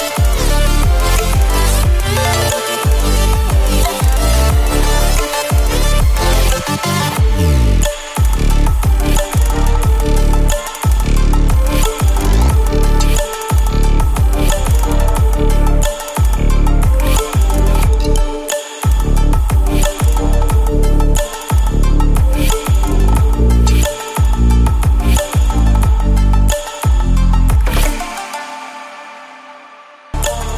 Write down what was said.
(no speech)